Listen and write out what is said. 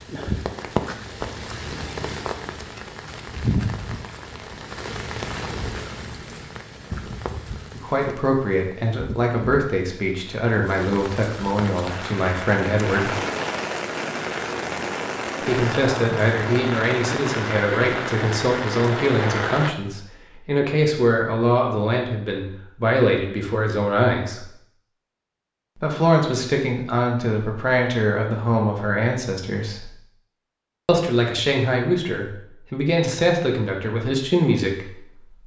Quite appropriate, and like a birthday speech to utter my little testimonial to my friend Edward. He confessed that neither he nor any citizen had a right to consult his own feelings or conscience in a case where a law of the land had been violated before his own eyes. But Florence was sticking on to the proprietor of the home of her ancestors. He blustered like a Shanghai rooster, and began to sass the conductor with his chin music.